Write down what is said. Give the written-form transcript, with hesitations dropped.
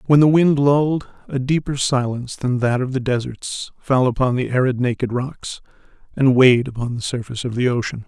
When the wind lulled, a deeper silence than that of the deserts fell upon the arid naked rocks, and weighed upon the surface of the ocean.